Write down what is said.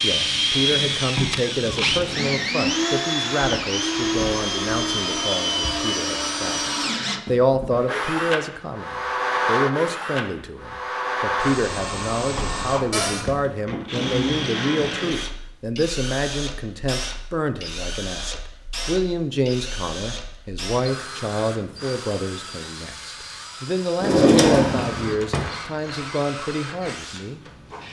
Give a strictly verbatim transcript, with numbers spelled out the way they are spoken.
Yes, Peter had come to take it as a personal affront that these radicals should go on denouncing the cause that Peter had espoused. They all thought of Peter as a comrade. They were most friendly to him, but Peter had the knowledge of how they would regard him when they knew the real truth, and this imagined contempt burned him like an acid. William James Connor, his wife, child, and four brothers came next. Within the last four or five years, times have gone pretty hard with me.